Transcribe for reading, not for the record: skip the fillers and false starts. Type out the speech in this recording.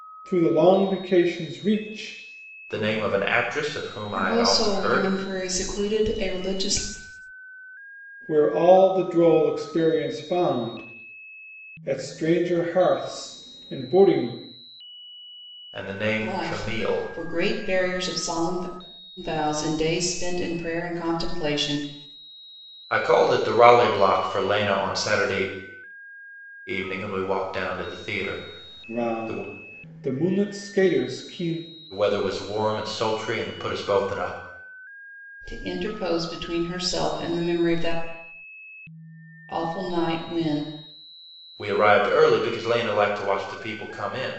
through the long vacation's reach. The name of an actress of whom I also heard. For a secluded, a religious, where all the droll experience found, at stranger hearths and boarding. And the name Camille. For great barriers of solemn vows and days spent in prayer and contemplation. I called it the Raleigh block for Lena on Saturday evening, and we walked down to the theater. Round the moonlit skaters keen. The weather was warm and sultry, and it put us both in a... To interpose between herself and the memory of that awful night when... We arrived early because Lena liked to watch the people come in.